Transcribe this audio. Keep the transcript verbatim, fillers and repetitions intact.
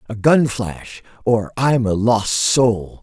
a gun flash, or I'm a lost soul.